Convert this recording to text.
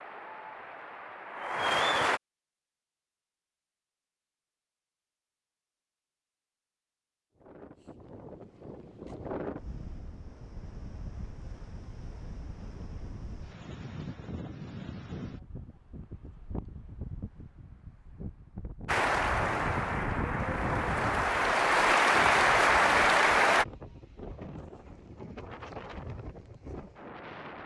(no speech)